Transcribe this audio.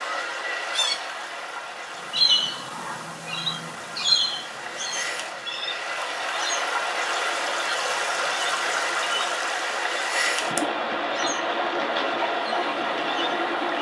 (no speech)